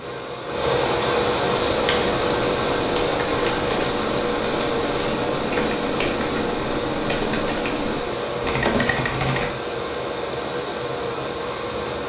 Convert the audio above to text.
(no speech)